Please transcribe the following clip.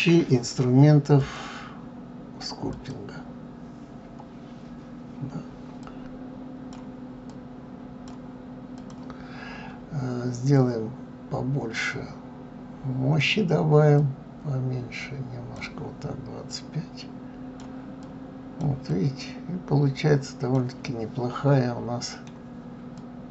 инструментов скульптинга. Да. Сделаем побольше мощи, добавим, поменьше немножко, вот так, 25. Вот видите, и получается довольно-таки неплохая у нас